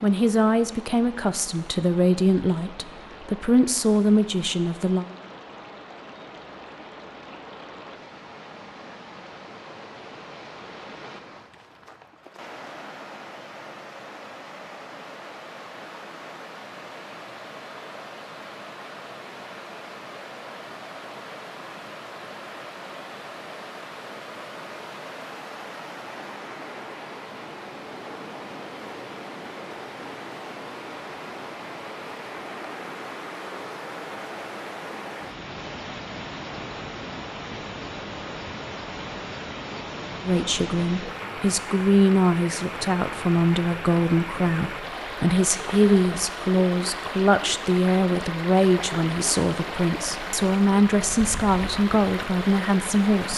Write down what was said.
When his eyes became accustomed to the radiant light, the prince saw the magician of the light. Great chagrin, his green eyes looked out from under a golden crown, and his hideous claws clutched the air with rage when he saw the prince. He saw a man dressed in scarlet and gold riding a handsome horse,